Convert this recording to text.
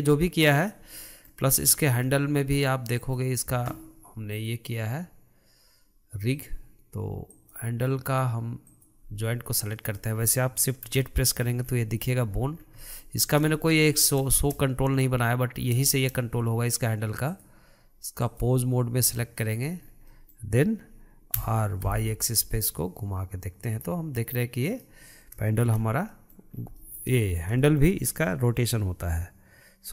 जो भी किया है, प्लस इसके हैंडल में भी आप देखोगे इसका हमने ये किया है रिग। तो हैंडल का हम जॉइंट को सेलेक्ट करते हैं। वैसे आप शिफ्ट जेड प्रेस करेंगे तो ये दिखेगा बोन। इसका मैंने कोई एक सो कंट्रोल नहीं बनाया, बट यहीं से ये कंट्रोल होगा इसका हैंडल का। इसका पोज मोड में सेलेक्ट करेंगे, देन और वाई एक्सिस पे इसको घुमा के देखते हैं तो हम देख रहे हैं कि ये पैडल हमारा, ये हैंडल भी इसका रोटेशन होता है।